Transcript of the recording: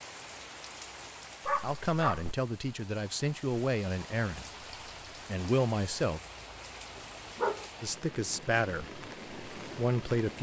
I'll come out and tell the teacher that I've sent you away on an errand, and will myself." As thick as spatter. One played a few